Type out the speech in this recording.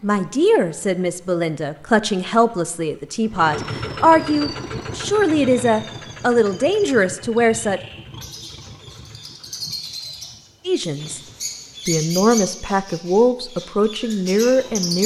"My dear," said Miss Belinda, clutching helplessly at the teapot, surely it is a little dangerous to wear such occasions." The enormous pack of wolves approaching nearer and nearer